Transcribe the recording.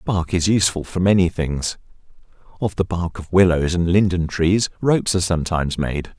Bark is useful for many things. Of the bark of willows and linden trees, ropes are sometimes made.